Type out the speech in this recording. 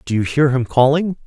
Do you hear him calling?